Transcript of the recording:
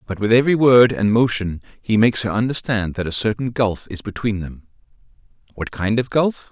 but with every word and motion he makes her understand that a certain gulf is between them. What kind of gulf?